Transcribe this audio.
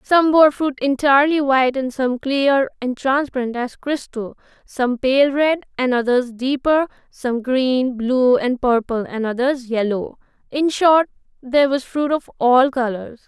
Some bore fruit entirely white and some clear and transparent as crystal, some pale red and others deeper, some green, blue and purple and others yellow. In short, there was fruit of all colors.